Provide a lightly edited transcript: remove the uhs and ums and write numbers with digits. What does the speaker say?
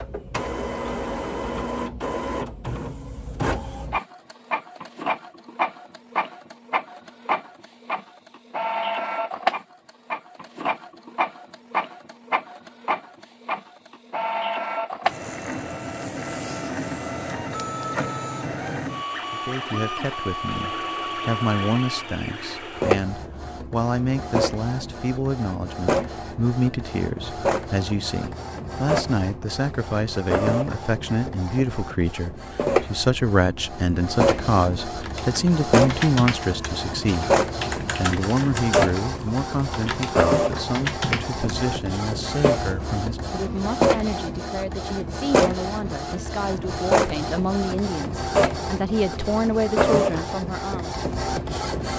You have kept with me, have my warmest thanks, and, while I make this last feeble acknowledgment, move me to tears, as you see. Last night the sacrifice of a young, affectionate, and beautiful creature to such a wretch and in such a cause had seemed a thing too monstrous to succeed, and the warmer he grew, the more confident he felt that some interposition must save her from his... He with much energy declared that she had seen Onawandah disguised with war paint among the Indians, and that he had torn away the children from her arms.